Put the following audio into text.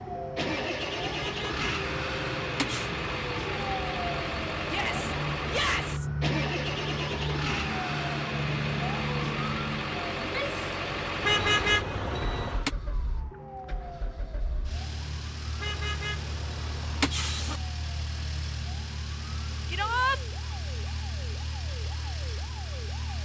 Yes! Yes! Get on!